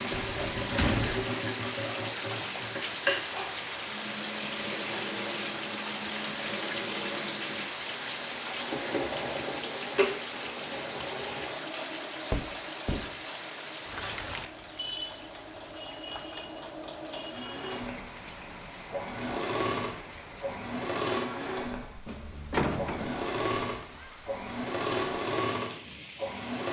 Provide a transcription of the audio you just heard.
(no speech)